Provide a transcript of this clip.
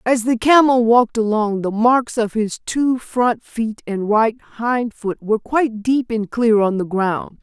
As the camel walked along, the marks of his 2 front feet and right hind foot were quite deep and clear on the ground.